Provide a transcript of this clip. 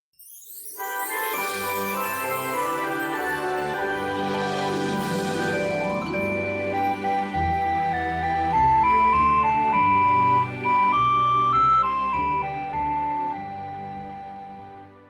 (no speech)